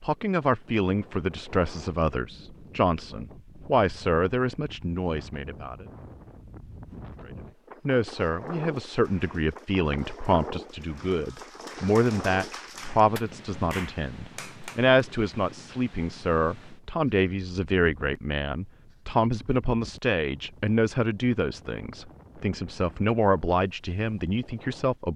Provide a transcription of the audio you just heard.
Talking of our feeling for the distresses of others. Johnson. Why, sir, there is much noise made about it. No, sir, we have a certain degree of feeling to prompt us to do good. More than that, Providence does not intend. And as to his not sleeping, sir, Tom Davies is a very great man. Tom has been upon the stage, and knows how to do those things. Thinks himself no more obliged to him than you think yourself